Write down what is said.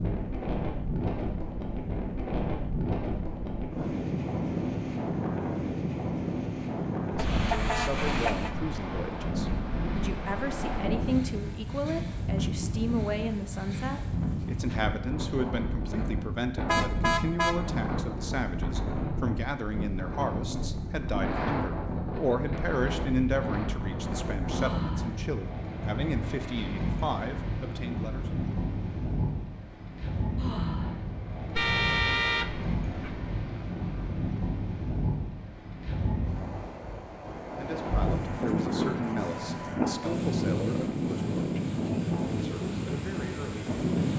Several long cruising voyages. Did you ever see anything to equal it as you steam away in the sunset? Its inhabitants, who had been completely prevented by the continual attacks of the savages from gathering in their harvests, had died of hunger, or had perished in endeavoring to reach the Spanish settlements in Chile, having in 1585 obtained letters. And as pilot there was a certain Melis, a skillful sailor of English origin, who had entered the service at a very early age.